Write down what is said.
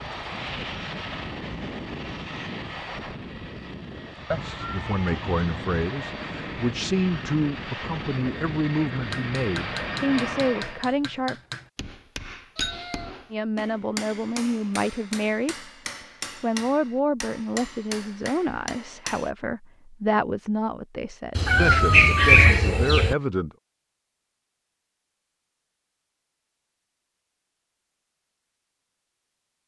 If one may coin a phrase, which seemed to accompany every movement he made. Thing to say was cutting sharp. The amenable nobleman you might have married. When Lord Warburton lifted his own eyes, however, that was not what they said. The presence of their evident